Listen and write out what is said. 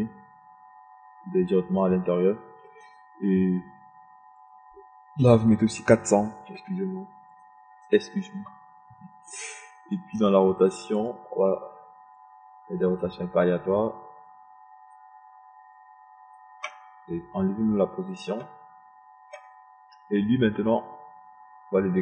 directement à l'intérieur. Et là, vous mettez aussi 400, excusez-moi. Et puis dans la rotation, on va faire des rotations un peu aléatoires. Et enlevez-nous la position. Et lui maintenant, on va le